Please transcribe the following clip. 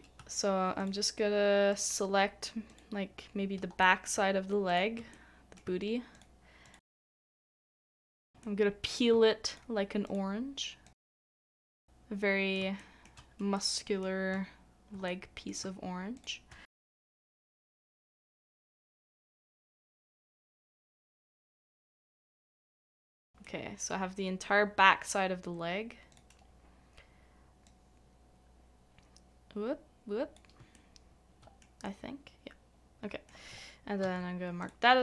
So I'm just gonna select like maybe the back side of the leg, the booty. I'm gonna peel it like an orange. A very muscular leg piece of orange. Okay, so I have the entire back side of the leg. Whoop, whoop. I think, yeah. Okay, and then I'm gonna mark that